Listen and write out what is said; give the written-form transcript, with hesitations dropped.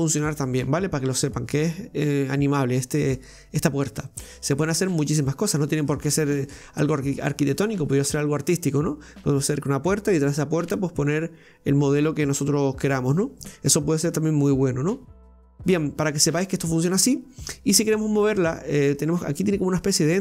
funcionar también, ¿vale? Para que lo sepan, que es animable esta puerta. Se pueden hacer muchísimas cosas, no tienen por qué ser algo arquitectónico, podría ser algo artístico, ¿no? Podemos hacer una puerta y tras esa puerta pues poner el modelo que nosotros queramos, ¿no? Eso puede ser también muy bueno, ¿no? Bien, para que sepáis que esto funciona así. Y si queremos moverla, aquí tiene como una especie de